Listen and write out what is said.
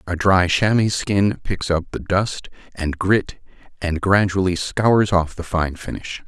A dry chamois skin picks up the dust and grit and gradually scours off the fine finish.